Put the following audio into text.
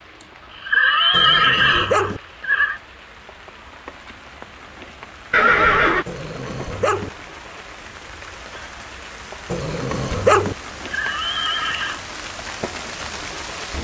(no speech)